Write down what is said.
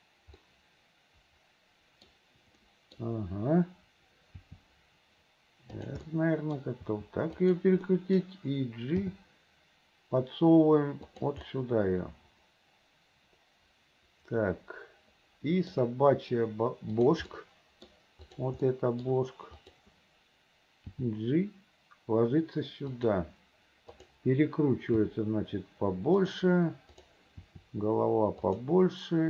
Ага. Это, наверное, как-то вот так ее перекрутить. И G подсовываем вот сюда ее. Так. И собачья бошка. Вот эта бошка. G ложится сюда. Перекручивается, значит, побольше. Голова побольше.